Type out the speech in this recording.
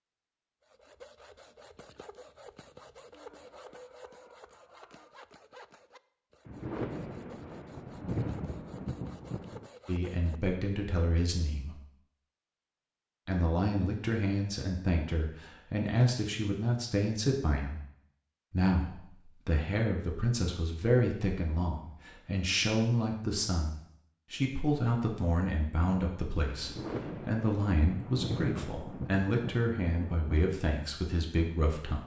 And begged him to tell her his name. And the lion licked her hands and thanked her, and asked if she would not stay and sit by him. Now the hair of the princess was very thick and long, and shone like the sun. She pulled out the thorn and bound up the place, and the lion was grateful and licked her hand by way of thanks with his big rough tongue.